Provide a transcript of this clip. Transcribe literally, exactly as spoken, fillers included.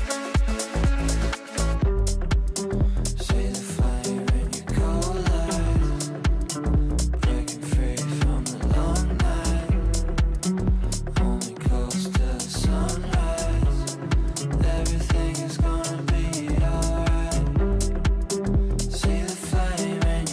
(no speech)